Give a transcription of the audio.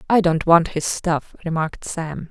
"I don't want his stuff," remarked Sam.